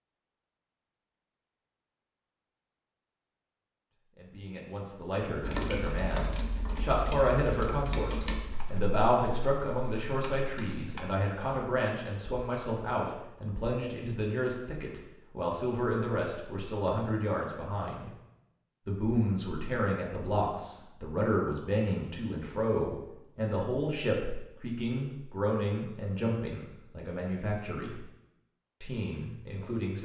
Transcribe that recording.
And being at once the lighter and the better man, shot far ahead of her consort; and the bow had struck among the shoreside trees, and I had caught a branch and swung myself out and plunged into the nearest thicket, while Silver and the rest were still 100 yards behind. The booms were tearing at the blocks, the rudder was banging to and fro, and the whole ship creaking, groaning, and jumping like a manufactory. 14, including